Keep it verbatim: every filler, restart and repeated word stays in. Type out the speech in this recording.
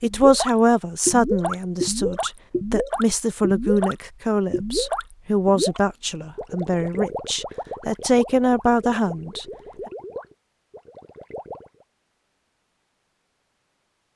It was, however, suddenly understood that Mister Folagunic Colebs, who was a bachelor and very rich, had taken her by the hand